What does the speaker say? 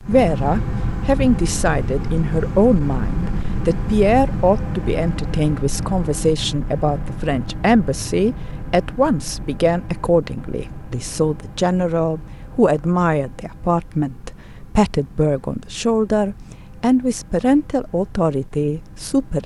Vera, having decided in her own mind that Pierre ought to be entertained with conversation about the French embassy, at once began accordingly. They saw the general, who admired the apartment, patted Berg on the shoulder, and with parental authority